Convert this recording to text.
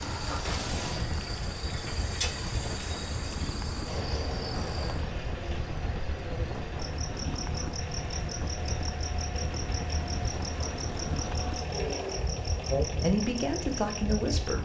And he began to talk in a whisper.